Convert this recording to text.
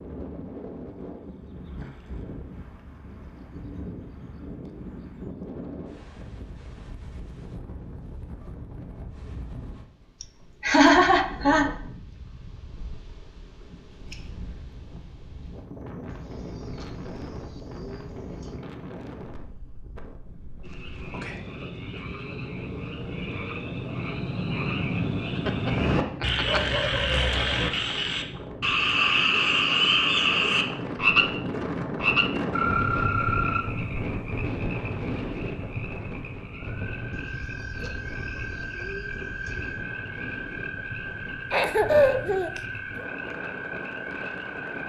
(no speech)